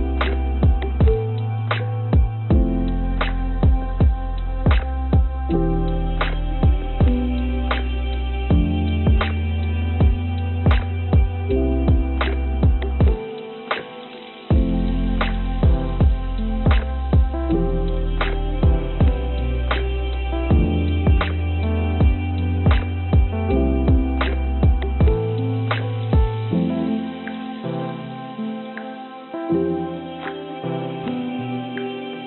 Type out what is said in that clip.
(no speech)